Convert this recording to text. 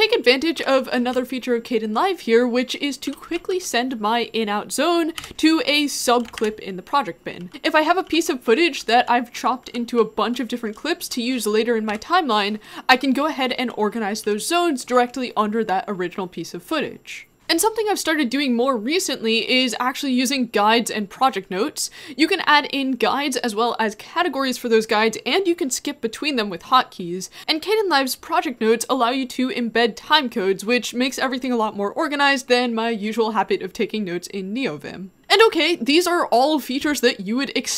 take advantage of another feature of Kdenlive here, which is to quickly send my in-out zone to a sub-clip in the project bin. If I have a piece of footage that I've chopped into a bunch of different clips to use later in my timeline, I can go ahead and organize those zones directly under that original piece of footage. And something I've started doing more recently is actually using guides and project notes. You can add in guides as well as categories for those guides, and you can skip between them with hotkeys. And Kdenlive's project notes allow you to embed timecodes, which makes everything a lot more organized than my usual habit of taking notes in NeoVim. And okay, these are all features that you would expect